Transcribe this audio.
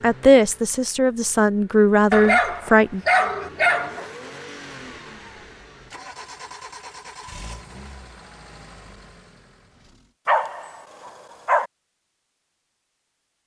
At this, the Sister of the Sun grew rather frightened.